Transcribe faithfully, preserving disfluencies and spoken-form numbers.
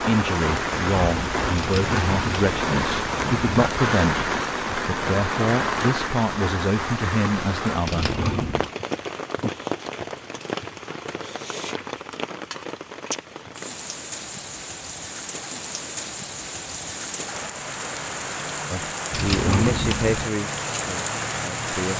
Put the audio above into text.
injury, wrong, and broken-hearted wretchedness he could not prevent, but therefore this part was as open to him as the other. The emancipatory